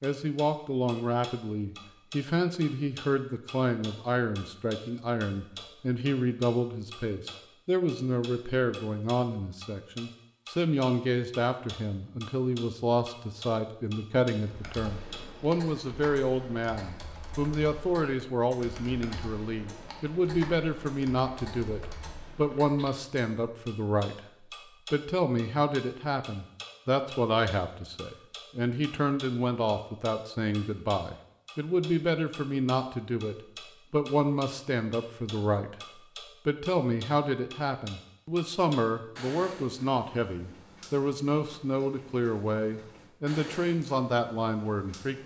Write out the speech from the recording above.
As he walked along rapidly, he fancied he heard the clang of iron striking iron, and he redoubled his pace. There was no repair going on in his section. Semyon gazed after him until he was lost to sight in the cutting at the turn. One was a very old man, whom the authorities were always meaning to relieve. It would be better for me not to do it, but one must stand up for the right. But tell me, how did it happen? That's what I have to say. And he turned and went off without saying goodbye. It would be better for me not to do it, but one must stand up for the right. But tell me, how did it happen? It was summer, the work was not heavy, there was no snow to clear away, and the trains on that line were infrequent.